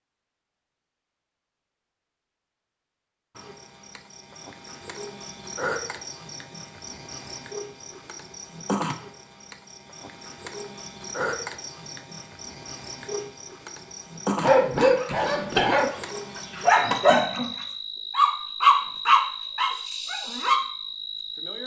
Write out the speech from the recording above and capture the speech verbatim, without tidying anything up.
Familiar?